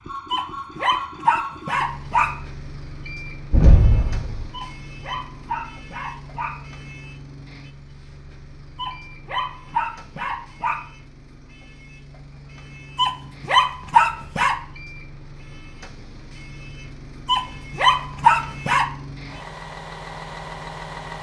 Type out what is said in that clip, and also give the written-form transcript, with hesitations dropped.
(no speech)